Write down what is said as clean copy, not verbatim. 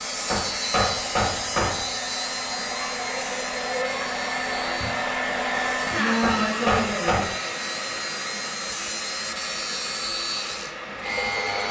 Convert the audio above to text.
Ah, ho capito.